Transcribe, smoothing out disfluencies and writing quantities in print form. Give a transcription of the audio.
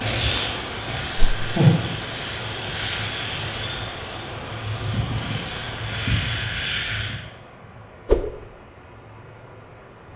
(no speech)